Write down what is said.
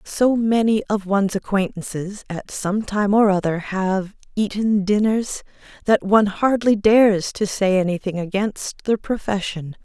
So many of one's acquaintances at some time or other have eaten dinners that one hardly dares to say anything against the profession.